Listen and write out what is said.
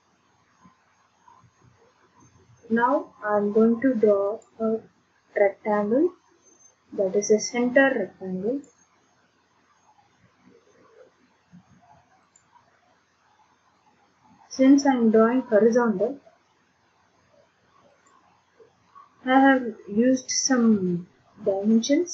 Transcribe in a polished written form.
Now I am going to draw a rectangle, that is a center rectangle. Since I am drawing horizontal, I have used some dimensions